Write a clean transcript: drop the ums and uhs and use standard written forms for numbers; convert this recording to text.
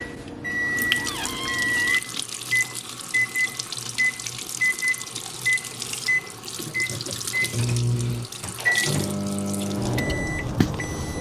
(no speech)